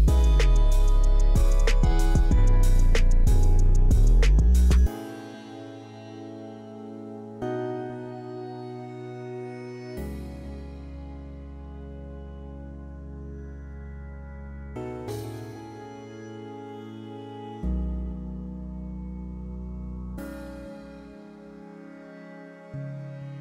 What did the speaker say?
(no speech)